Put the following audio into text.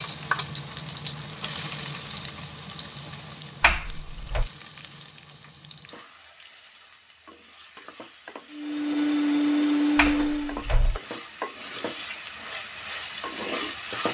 (no speech)